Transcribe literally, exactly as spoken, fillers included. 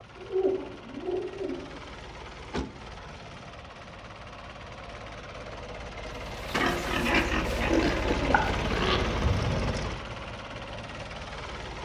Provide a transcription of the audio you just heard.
(no speech)